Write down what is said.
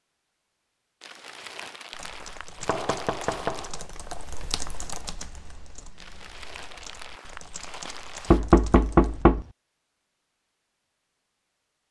(no speech)